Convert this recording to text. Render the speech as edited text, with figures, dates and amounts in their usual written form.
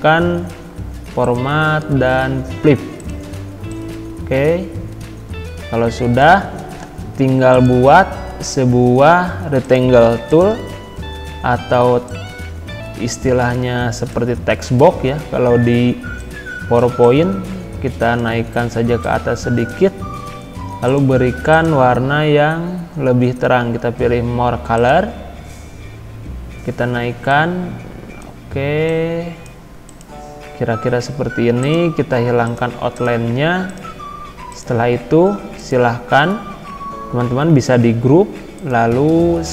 Kan format dan flip. Oke, kalau sudah tinggal buat sebuah rectangle tool atau istilahnya seperti text box ya. Kalau di PowerPoint kita naikkan saja ke atas sedikit, lalu berikan warna yang lebih terang. Kita pilih more color, kita naikkan. Oke, kira-kira seperti ini. Kita hilangkan outline-nya. Setelah itu silahkan teman-teman bisa di grup lalu